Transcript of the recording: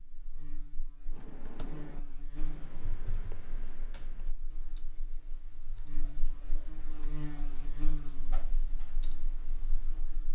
(no speech)